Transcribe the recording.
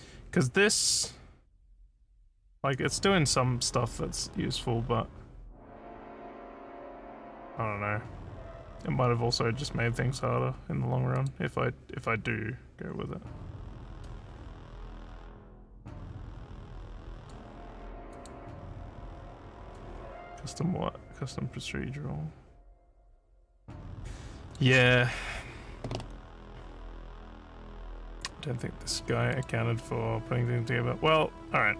Because this, like, it's doing some stuff that's useful, but I don't know. It might have also just made things harder in the long run if I do go with it. Custom what? Custom procedural. Yeah. Don't think this guy accounted for putting things together. Well, alright.